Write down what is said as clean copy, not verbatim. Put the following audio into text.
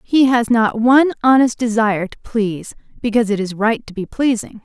He has not one honest desire to please, because it is right to be pleasing.